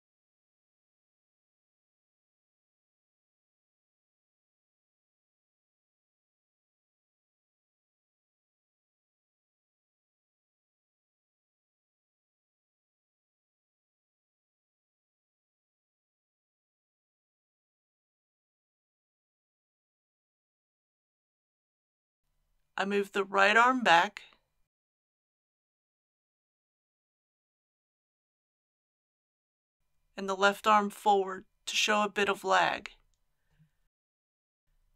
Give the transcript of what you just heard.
I move the right arm back, and the left arm forward to show a bit of lag.